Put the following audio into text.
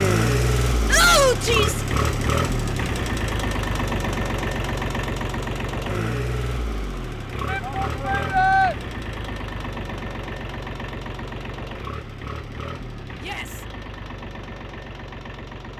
Oh, jeez! Yes!